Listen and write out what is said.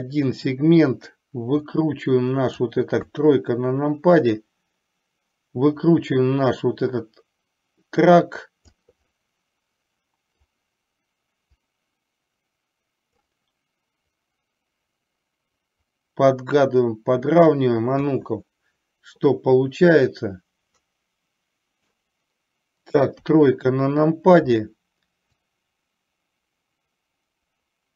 один сегмент, выкручиваем наш вот этот тройка на нампаде, выкручиваем наш вот этот трак. Подгадываем, подравниваем, а ну-ка, что получается. Так, тройка на нампаде.